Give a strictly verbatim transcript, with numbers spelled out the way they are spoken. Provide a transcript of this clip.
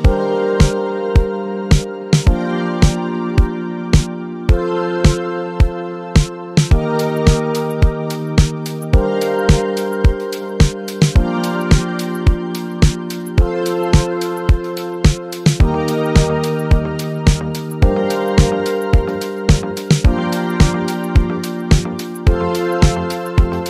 (no speech)